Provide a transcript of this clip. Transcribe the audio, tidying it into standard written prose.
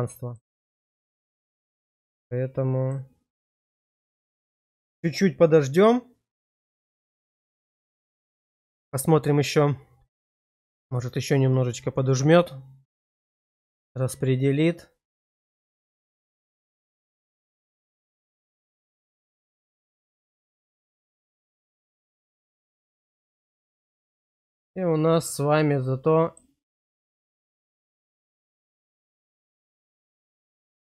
Поэтому чуть-чуть подождем. Посмотрим еще. Может, еще немножечко подожмет. Распределит. И у нас с вами зато